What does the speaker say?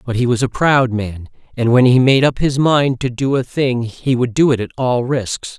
But he was a proud man, and when he made up his mind to do a thing, he would do it at all risks.